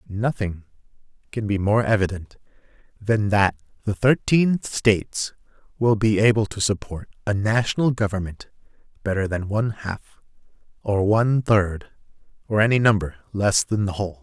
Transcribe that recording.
Nothing can be more evident than that the 13 states will be able to support a national government better than 1/2, or 1/3, or any number less than the whole.